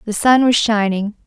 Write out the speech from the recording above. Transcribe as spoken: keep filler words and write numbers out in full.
The sun was shining,